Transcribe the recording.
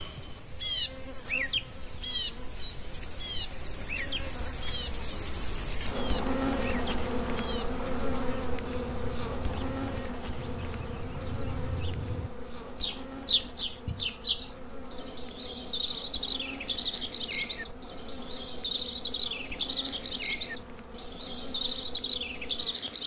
(no speech)